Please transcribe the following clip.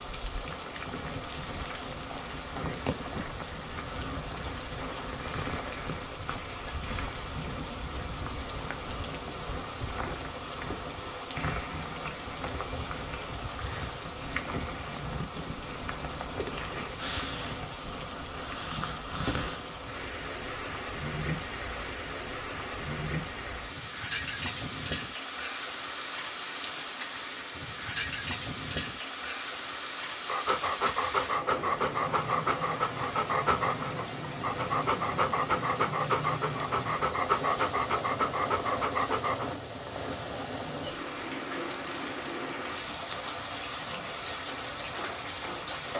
(no speech)